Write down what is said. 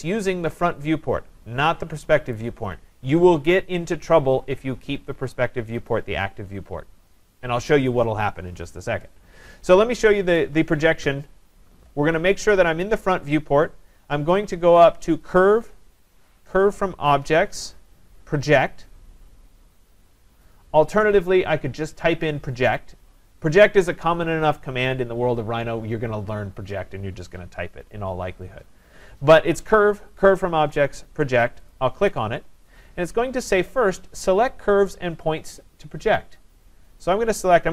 using the front viewport, not the perspective viewport. You will get into trouble if you keep the perspective viewport the active viewport. And I'll show you what will happen in just a second. So let me show you the projection. We're going to make sure that I'm in the front viewport. I'm going to go up to Curve, Curve from Objects, Project. Alternatively, I could just type in Project. Project is a common enough command in the world of Rhino. You're going to learn Project, and you're just going to type it in all likelihood. But it's Curve, Curve from Objects, Project. I'll click on it. And it's going to say first, select curves and points to project. So I'm going to select,